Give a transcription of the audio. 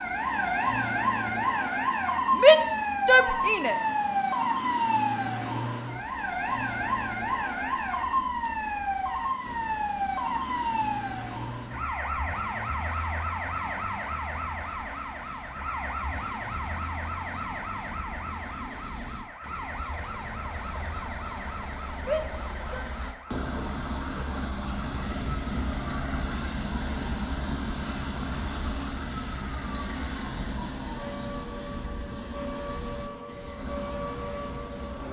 Mr. Penis.